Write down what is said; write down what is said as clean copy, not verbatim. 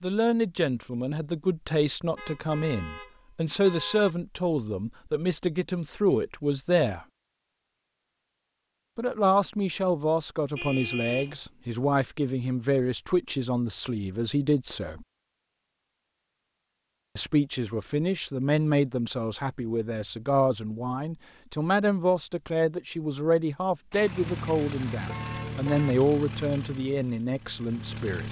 The learned gentleman had the good taste not to come in, and so the servant told them that Mr. Gitemthruet was there. But at last Michel Voss got upon his legs, his wife giving him various twitches on the sleeve as he did so. The speeches were finished, the men made themselves happy with their cigars and wine, till Madame Voss declared that she was already half dead with the cold and damp, and then they all returned to the inn in excellent spirits.